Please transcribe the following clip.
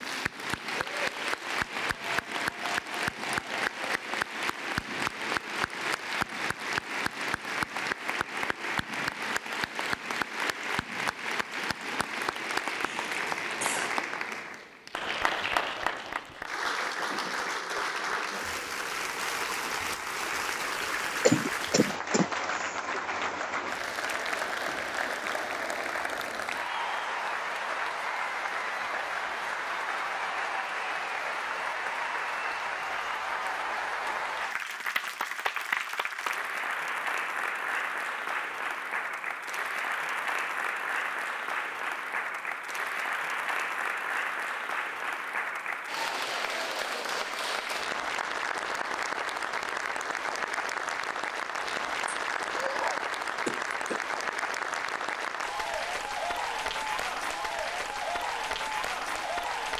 (no speech)